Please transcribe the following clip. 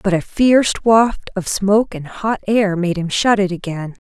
but a fierce waft of smoke and hot air made him shut it again.